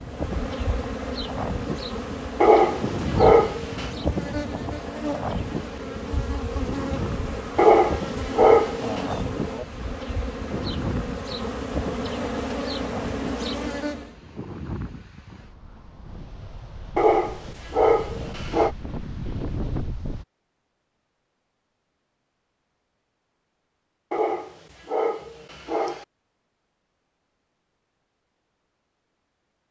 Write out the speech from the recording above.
(no speech)